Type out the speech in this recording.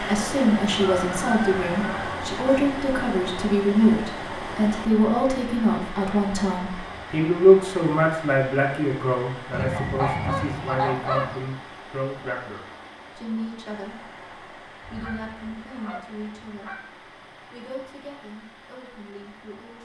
As soon as she was inside the room, she ordered the covers to be removed, and they were all taken off at one time. He looked so much like Blackie the Crow that I suppose this is why they called him Crow Rapper. To each other. We do not complain to each other. We go together openly through all